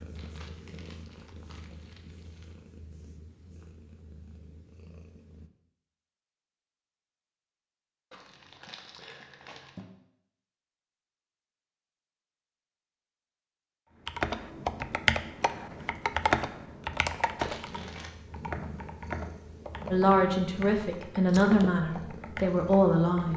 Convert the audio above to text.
Large and terrific in another manner, they were all alive.